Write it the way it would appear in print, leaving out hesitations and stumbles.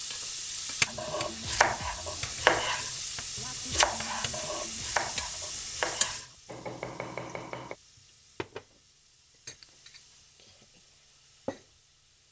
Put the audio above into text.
(no speech)